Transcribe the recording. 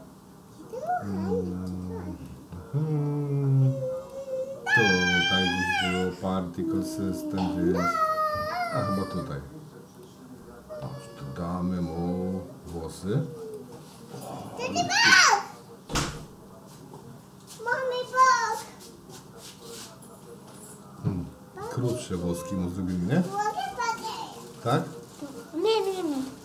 Tutaj już było particle system gdzieś. A chyba tutaj. Patrz, tu damy mu włosy. Krótsze włoski mu zrobimy, nie? Tak?